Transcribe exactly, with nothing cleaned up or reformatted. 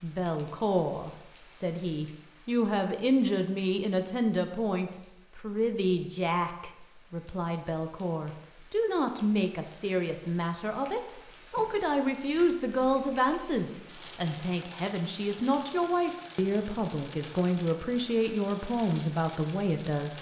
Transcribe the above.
"Belcour," said he, "you have injured me in a tender point." "Prithee, Jack," replied Belcour, "do not make a serious matter of it. How could I refuse the girl's avances? And thank heaven she is not your wife." "The dear public is going to appreciate your poems about the way it does,"